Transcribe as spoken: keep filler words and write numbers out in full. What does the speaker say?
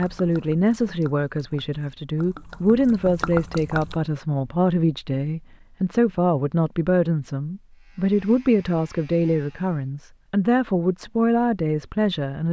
absolutely necessary work as we should have to do would in the first place take up but a small part of each day, and so far would not be burdensome, but it would be a task of daily recurrence, and therefore would spoil our day's pleasure and